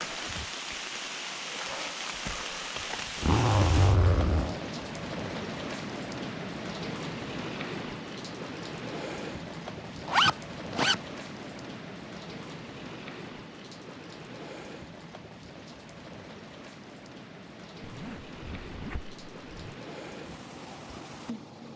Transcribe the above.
(no speech)